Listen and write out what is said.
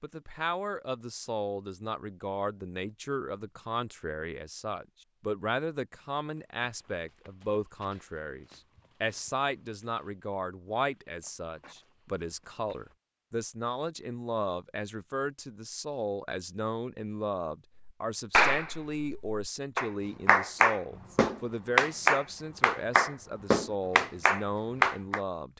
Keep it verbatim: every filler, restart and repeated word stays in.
But the power of the soul does not regard the nature of the contrary as such, but rather the common aspect of both contraries, as sight does not regard white as such, but as color. Thus knowledge and love, as referred to the soul as known and loved, are substantially or essentially in the soul, for the very substance or essence of the soul is known and loved,